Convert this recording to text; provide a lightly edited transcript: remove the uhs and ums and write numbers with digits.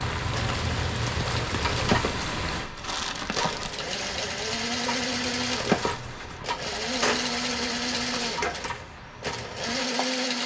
(no speech)